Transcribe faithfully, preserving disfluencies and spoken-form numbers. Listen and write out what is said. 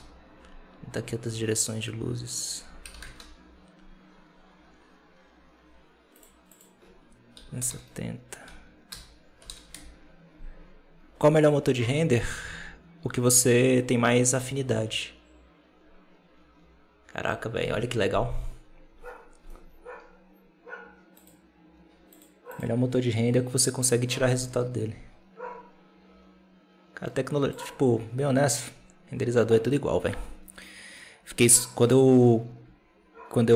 Daqui outras direções de luzes. setenta. Qual é o melhor motor de render? O que você tem mais afinidade. Caraca, velho, olha que legal. O melhor motor de render é que você consegue tirar resultado dele. A tecnologia, tipo, bem honesto, renderizador é tudo igual, velho. Fiquei quando eu